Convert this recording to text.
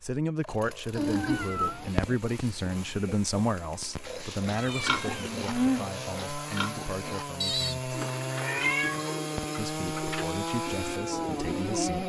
Sitting of the court should have been concluded, and everybody concerned should have been somewhere else, but the matter was sufficient to justify almost any departure from routine. His feet before the Chief Justice and taking his seat,